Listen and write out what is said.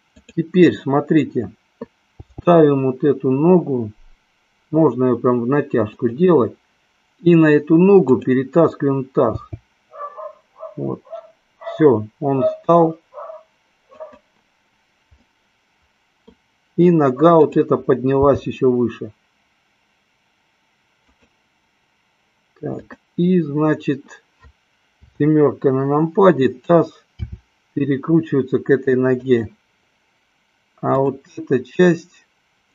Теперь смотрите, ставим вот эту ногу, можно ее прям в натяжку делать, и на эту ногу перетаскиваем таз. Вот, все, он встал, и нога вот эта поднялась еще выше. Так, и значит, семерка на нампаде, таз перекручивается к этой ноге. А вот эта часть